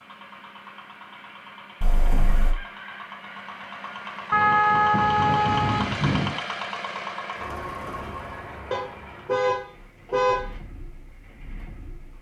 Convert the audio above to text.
(no speech)